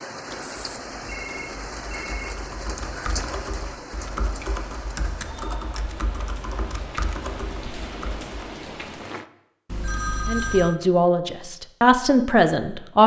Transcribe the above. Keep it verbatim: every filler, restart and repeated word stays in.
and field zoologist. Past and present